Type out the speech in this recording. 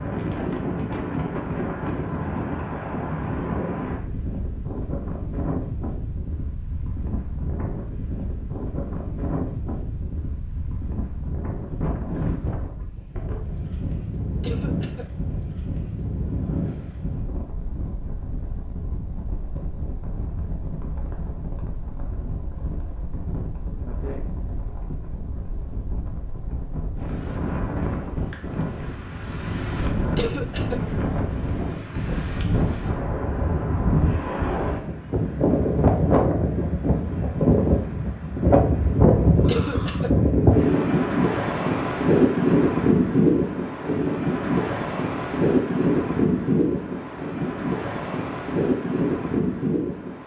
(no speech)